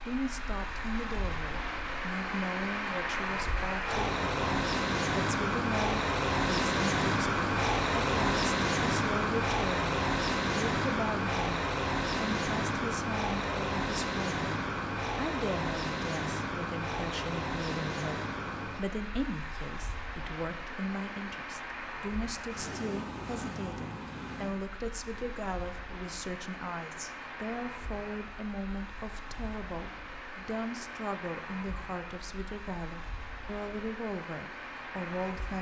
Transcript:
Amy stopped in the doorway, not knowing what she was about to do. But swimming on, listening to his breath, at last he slowly turned, looked about him, and passed his hand over his forehead. I dare not guess what impression it made on her, but in any case, it worked in my interest. Duna stood still, hesitating, and looked at Svidrigaïlov with searching eyes. There followed a moment of terrible, dumb struggle in the heart of Svidrigaïlov for a revolver of old